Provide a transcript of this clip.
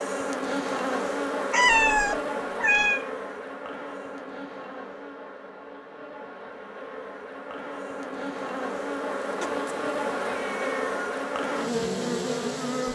(no speech)